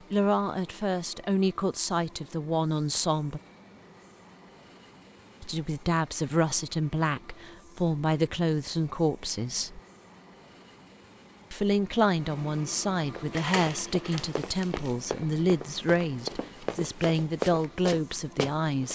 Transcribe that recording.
Laurent at first only caught sight of the one ensemble, with dabs of russet and black, formed by the clothes and corpses. Fully inclined on one side, with the hair sticking to the temples and the lids raised, displaying the dull globes of the eyes.